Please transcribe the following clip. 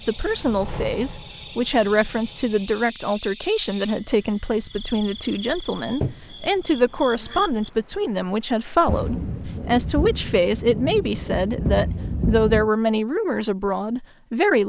The personal phase, which had reference to the direct altercation that had taken place between the two gentlemen, and to the correspondence between them which had followed, as to which phase it may be said that, though there were many rumors abroad, very